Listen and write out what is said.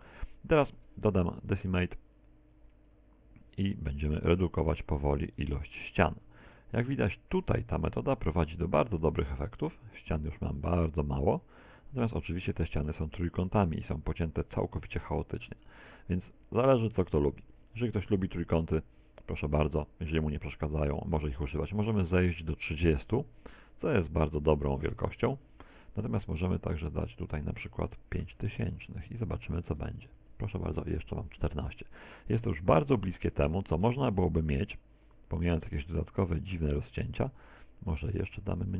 Teraz dodam Decimate i będziemy redukować powoli ilość ścian. Jak widać, tutaj ta metoda prowadzi do bardzo dobrych efektów. Ścian już mam bardzo mało, natomiast oczywiście te ściany są trójkątami i są pocięte całkowicie chaotycznie, więc zależy, co kto lubi. Jeżeli ktoś lubi trójkąty, proszę bardzo, jeżeli mu nie przeszkadzają, może ich używać. Możemy zejść do 30, co jest bardzo dobrą wielkością, natomiast możemy także dać tutaj na przykład 5000 i zobaczymy, co będzie. Proszę bardzo, jeszcze mam 14. Jest to już bardzo bliskie temu, co można byłoby mieć, pomijając jakieś dodatkowe, dziwne rozcięcia. Może jeszcze damy mniej.